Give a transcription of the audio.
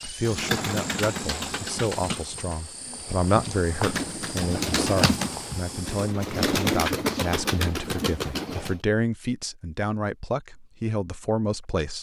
I feel shaken up dreadful. It's so awful strong. But I'm not very hurt, only I'm sorry, and I've been telling my captain about it and asking him to forgive me. And for daring feats and downright pluck, he held the foremost place.